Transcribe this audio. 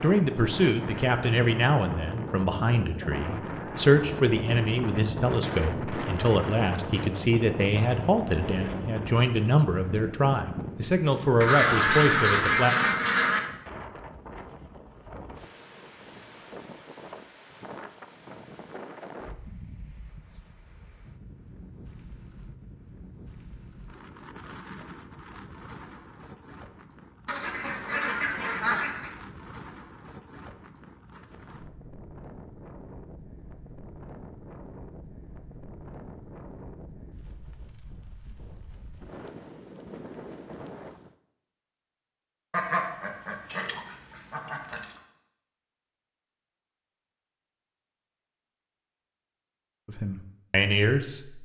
During the pursuit, the captain every now and then, from behind a tree, searched for the enemy with his telescope, until at last he could see that they had halted and had joined a number of their tribe. The signal for a wreck was hoisted at the flat. Him. Pioneers,